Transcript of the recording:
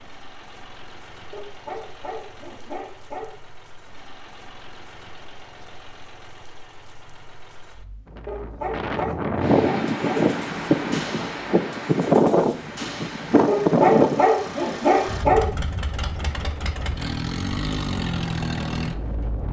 (no speech)